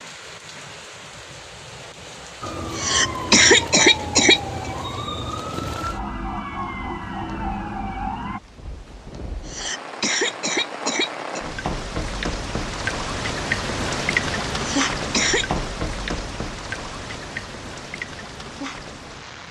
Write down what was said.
(no speech)